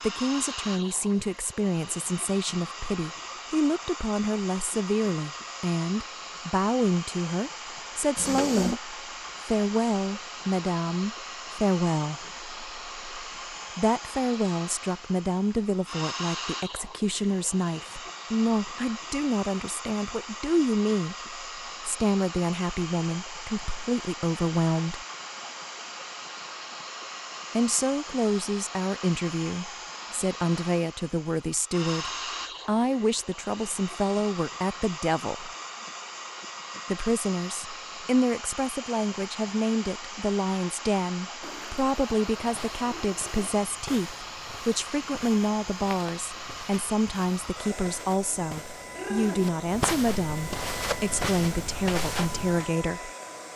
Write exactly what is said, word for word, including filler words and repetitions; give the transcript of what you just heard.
The king's attorney seemed to experience a sensation of pity. He looked upon her less severely, and, bowing to her, said slowly, "Farewell, Madame, farewell." That farewell struck Madame de Villefort like the executioner's knife. "No, I do not understand. What do you mean?" stammered the unhappy woman, completely overwhelmed. "And so closes our interview," said Andrea to the worthy steward. "I wish the troublesome fellow were at the devil." The prisoners, in their expressive language, have named it the Lion's Den, probably because the captives possess teeth, which frequently gnaw the bars, and sometimes the keepers also. "You do not answer, madame," exclaimed the terrible interrogator.